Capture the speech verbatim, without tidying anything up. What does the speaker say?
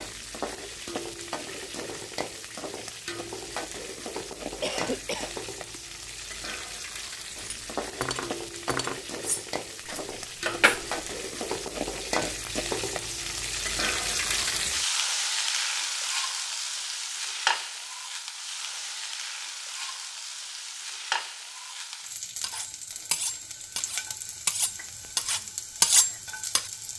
(no speech)